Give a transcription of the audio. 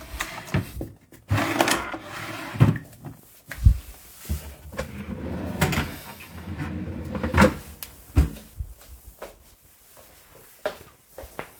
(no speech)